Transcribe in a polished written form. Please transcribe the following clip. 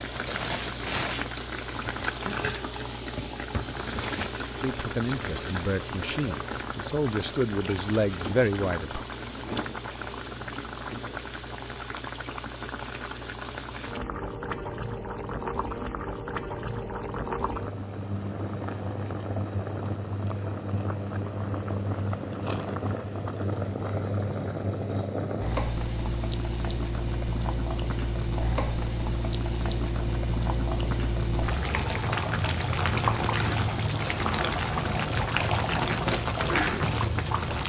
He took an interest in Bert's machine. The soldier stood with his legs very wide apart.